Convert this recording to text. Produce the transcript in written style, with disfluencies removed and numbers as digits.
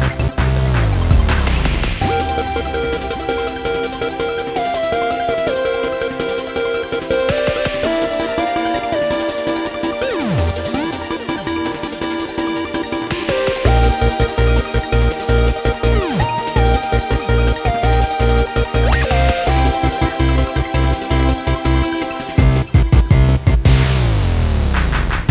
(no speech)